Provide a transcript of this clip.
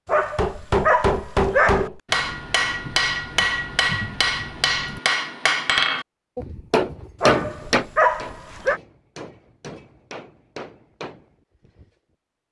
(no speech)